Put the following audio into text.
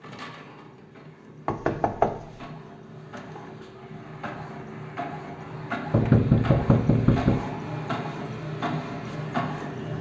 (no speech)